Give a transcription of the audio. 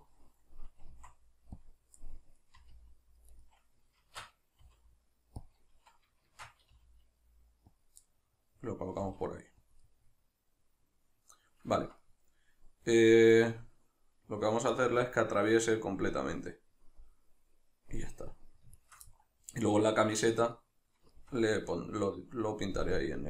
Lo colocamos por ahí. Vale. Lo que vamos a hacerla es que atraviese completamente. Y ya está. Y luego en la camiseta lo pintaré ahí en negro.